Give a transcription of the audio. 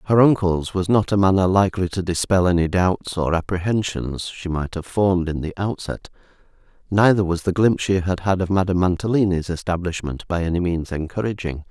Her uncle's was not a manner likely to dispel any doubts or apprehensions she might have formed in the outset. Neither was the glimpse she had had of Madame Mantalini's establishment by any means encouraging.